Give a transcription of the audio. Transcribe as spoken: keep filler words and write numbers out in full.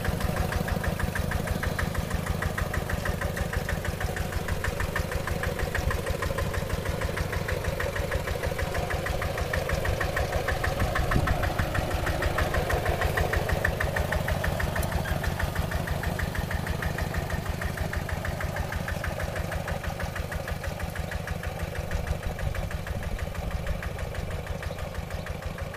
(no speech)